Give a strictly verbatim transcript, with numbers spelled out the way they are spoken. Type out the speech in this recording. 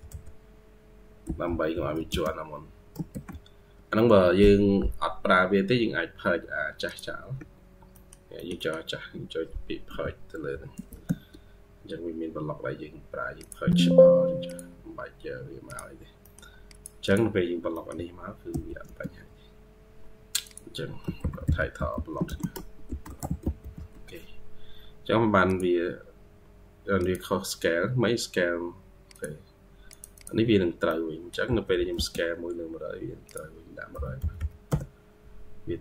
làm bậy của mình chọn là một anh bờ dương ọt pra về tới dương ai phơi à chả chảo dương cho chả cho bị phơi từ lên chẳng vì mình bật lọc lại dương pra dương phơi cho bài chờ về màu này chẳng về dương bật lọc anh đi máu cứ bị ăn phải chẳng có thay thọ bật lọc ok trong bàn vì anh đi khó scale mấy scale ok anh ấy vì đừng trời chắc nó phải đi nhầm scale mỗi lần mà đợi vì trời đã mà đợi